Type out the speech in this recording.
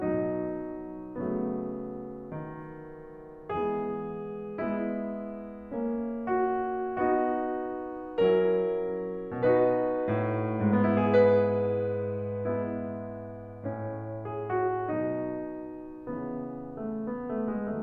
(no speech)